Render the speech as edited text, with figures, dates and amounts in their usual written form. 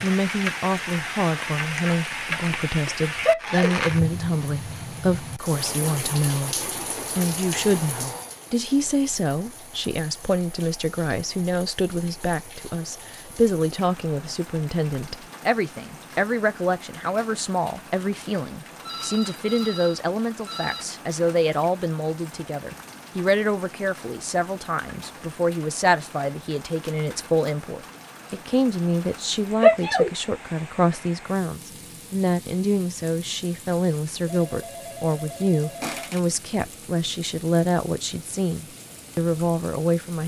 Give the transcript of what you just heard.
You're making it awfully hard for me, honey, the boy protested, then admitted humbly. Of course you want to know. And you should know. Did he say so? She asked, pointing to Mr. Gryce, who now stood with his back to us, busily talking with the superintendent. Everything, every recollection, however small, every feeling, seemed to fit into those elemental facts as though they had all been molded together. He read it over carefully several times before he was satisfied that he had taken in its full import. It came to me that she likely took a shortcut across these grounds, and that in doing so she fell in with Sir Gilbert, or with you, and was kept lest she should let out what she'd seen. The revolver away from my